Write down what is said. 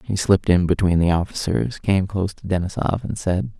He slipped in between the officers, came close to Denisov, and said,